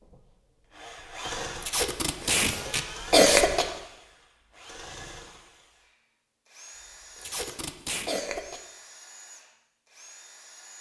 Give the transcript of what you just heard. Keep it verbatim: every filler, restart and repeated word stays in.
(no speech)